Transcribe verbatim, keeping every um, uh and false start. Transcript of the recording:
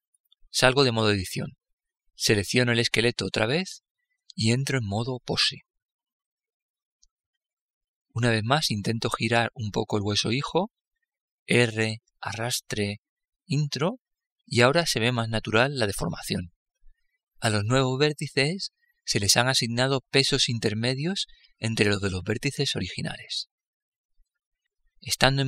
Salgo de modo edición. Selecciono el esqueleto otra vez y entro en modo pose. Una vez más intento girar un poco el hueso hijo. R, arrastre, intro. Y ahora se ve más natural la deformación. A los nuevos vértices se les han asignado pesos intermedios entre los de los vértices originales. Estando en